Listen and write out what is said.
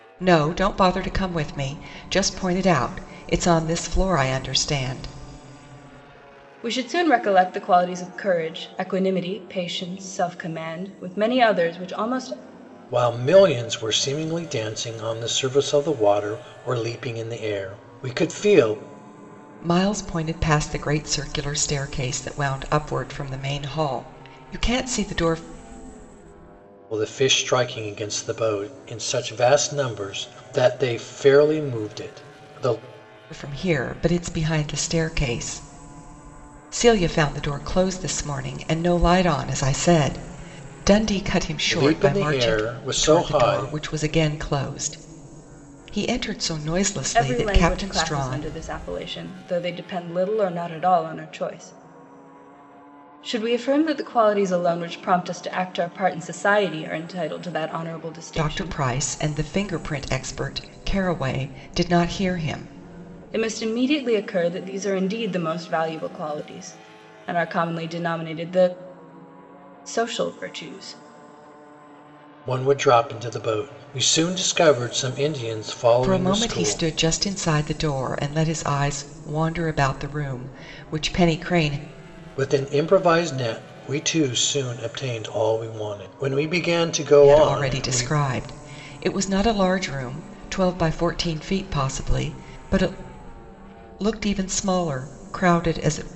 "No, don't bother to come with me. Just point it out. It's on this floor, I understand." We should soon recollect the qualities of courage, equanimity, patience, self-command, with many others which almost... While millions were seemingly dancing on the surface of the water or leaping in the air, we could feel... Miles pointed past the great circular staircase that wound upward from the main hall. "You can't see the door..." The fish striking against the boat in such vast numbers that they fairly moved it. From here, but it's behind the staircase. Celia found the door closed this morning and no light on, as I said. Dundee cut him short by marching toward the door, which was again closed. He entered so noiselessly that Captain Strawn... under this appellation, though they depend little or not at all on our choice. Should we affirm that the qualities alone which prompt us to act our part in society are entitled to that honorable distinction? Dr. Price and the fingerprint expert, Carraway, did not hear him. It must immediately occur that these are indeed the most valuable qualities, and are commonly denominated the social virtues. One would drop into the boat. We soon discovered some Indians following the school. For a moment he stood just inside the door and let his eyes wander about the room, which Penny Crane... With an improvised net, we too soon obtained all we wanted. When we began to go on... already described. It was not a large room, 12 by 14 feet possibly, but it looked even smaller, crowded as it